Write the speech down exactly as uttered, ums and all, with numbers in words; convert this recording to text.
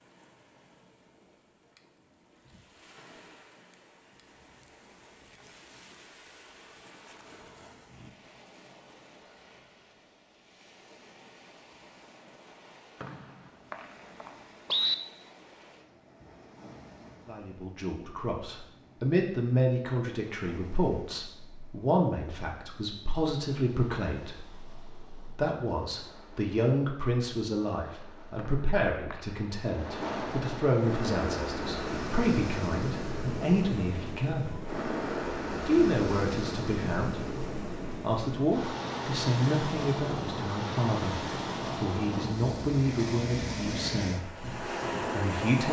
Valuable jewelled cross. Amid the many contradictory reports, one main fact was positively proclaimed. That was, the young prince was alive and preparing to contend for the throne of his ancestors. Pray be kind and aid me if you can. Do you know where it is to be found? Asked the dwarf. To say nothing about it to my father, for he does not believe a word you say. And if you tell